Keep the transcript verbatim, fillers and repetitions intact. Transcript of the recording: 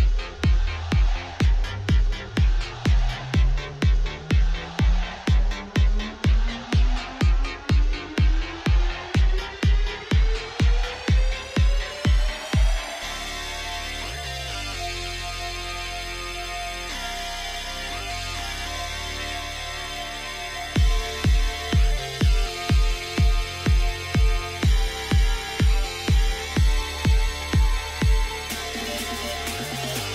(no speech)